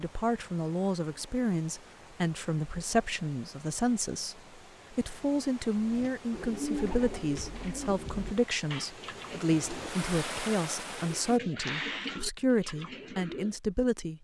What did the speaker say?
depart from the laws of experience and from the perceptions of the senses. It falls into mere inconceivabilities and self-contradictions, at least into a chaos, uncertainty, obscurity, and instability